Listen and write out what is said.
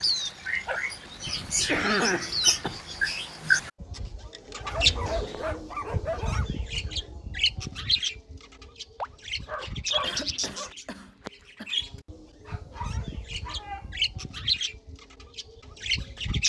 (no speech)